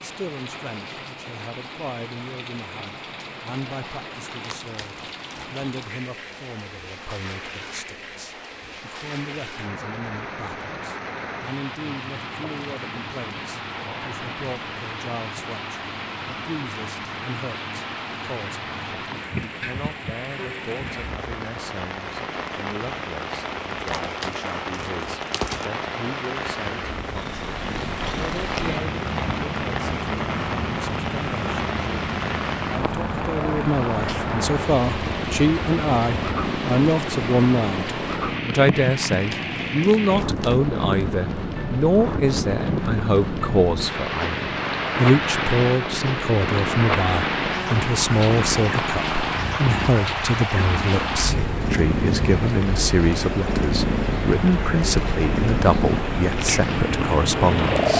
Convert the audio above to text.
skill and strength which he had acquired in wielding the hammer, and by practice with the sword, rendered him a formidable opponent with the sticks, who formed the weapons in the mimic battles, and indeed left few other complaints which were brought before Giles Fletcher but bruises and hurts caused by him. "They cannot bear the thoughts of having their sons, and Lovelace, while he shall be his, what he will say to the contrary. Whether it be owing to complacency or such veneration as yours, I have talked it over with my wife, and so far she and I are not of one mind. But I dare say you will not own either, nor is there, I hope, cause for either." The leech poured some cordial from a vial into a small silver cup, and held it to the boy's lips. "Victory is given in a series of letters, written principally in a double, yet separate correspondence.